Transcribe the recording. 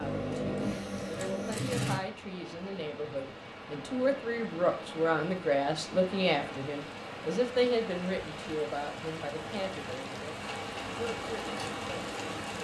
Plenty of high trees in the neighborhood, and 2 or 3 rooks were on the grass looking after him, as if they had been written to about him by the Canterbury.